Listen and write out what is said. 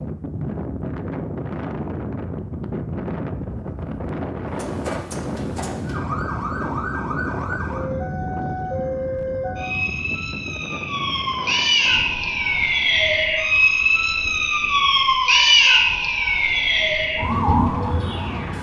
(no speech)